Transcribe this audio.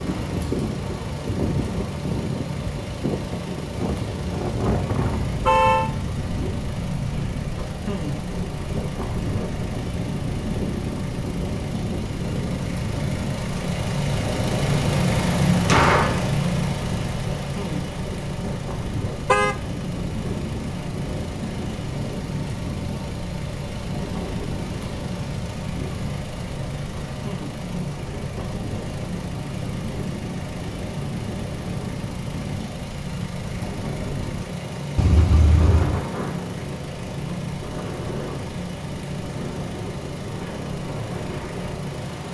(no speech)